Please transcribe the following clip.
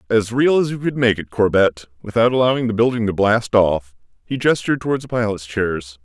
As real as you could make it, Corbett. Without allowing the building to blast off, he gestured towards the pilot's chairs.